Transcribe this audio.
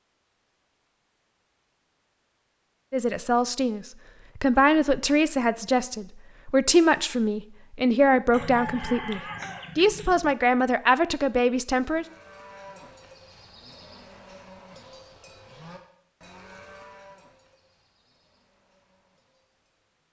visit at Celestine's, combined with what Teresa had suggested, were too much for me, and here I broke down completely. Do you suppose my grandmother ever took a baby's temper?